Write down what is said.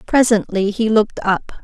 Presently he looked up.